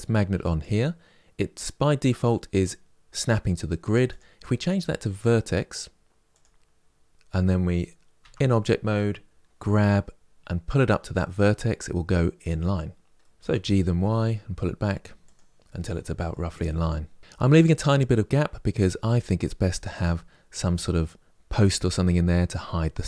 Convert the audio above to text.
magnet on here, it's by default is snapping to the grid. If we change that to vertex, and then we, in object mode, grab and pull it up to that vertex, it will go in line. So G then Y and pull it back until it's about roughly in line. I'm leaving a tiny bit of gap because I think it's best to have some sort of post or something in there to hide the